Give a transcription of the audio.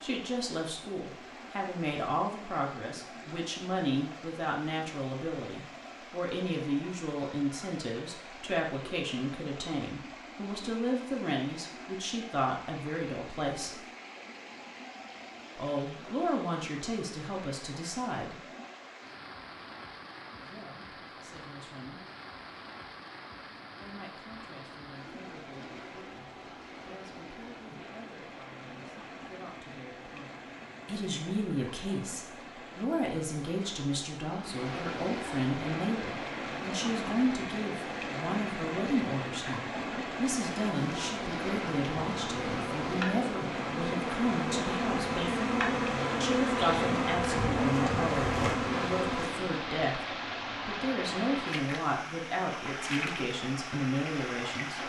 She just left school, having made all the progress, which money without natural ability, or any of the usual incentives to application could attain, who was to live at the Rennies, which she thought a very dull place. Oh, Laura wants your taste to help us to decide. Well, said Miss Rennie, they might contrast with my favorable equipment, but as compared with the other colonies, it ought to bear it. It is really a case. Laura is engaged to Mr. Dalzell, her old friend and neighbor, and she is going to give one of her wedding orders now. Mrs. Dillon should be greatly obliged to her, for we never would have come to the house but for her. Sheriff Gotham absolutely intolerable, and would have preferred death, but there is no human lot without its mitigations and ameliorations.